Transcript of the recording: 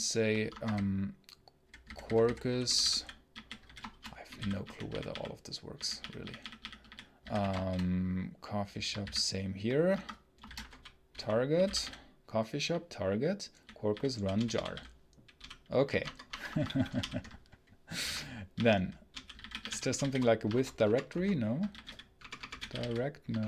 say Quarkus. I have no clue whether all of this works really. Coffee shop, same here. Target, coffee shop, target, Quarkus run jar. Okay. Then, is there something like a with directory? No. Direct, no.